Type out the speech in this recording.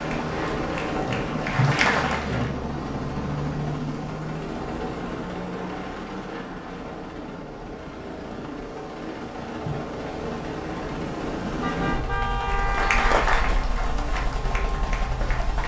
(no speech)